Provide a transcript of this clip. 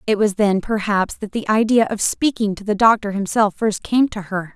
It was then perhaps that the idea of speaking to the doctor himself first came to her.